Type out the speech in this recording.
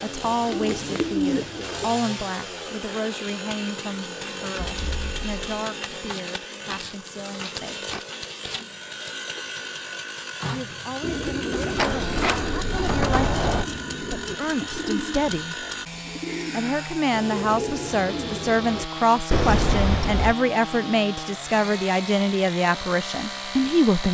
a tall-waisted figure, all in black, with a rosary hanging from her girdle, and a dark beard half concealing the face. "You've always been a good girl, not one of your likes, but earnest and steady." At her command the house was searched, the servants cross-questioned, and every effort made to discover the identity of the apparition. "And he will think